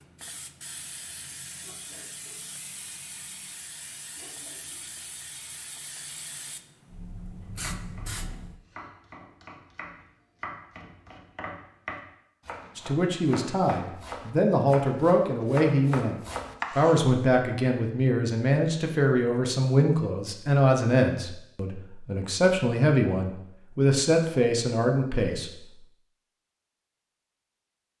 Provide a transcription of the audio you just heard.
To which he was tied. Then the halter broke, and away he went. Bowers went back again with Meares and managed to ferry over some wind clothes and odds and ends. An exceptionally heavy one, with a set face and ardent pace.